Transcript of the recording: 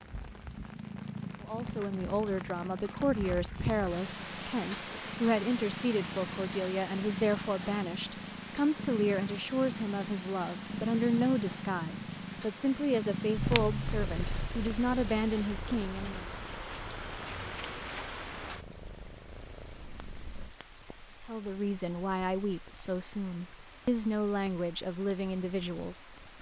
Also in the older drama, the courtiers Perillus, Kent, who had interceded for Cordelia and was therefore banished, comes to Lear and assures him of his love, but under no disguise, but simply as a faithful old servant who does not abandon his king in a moment. Tell the reason why I weep so soon. Is no language of living individuals.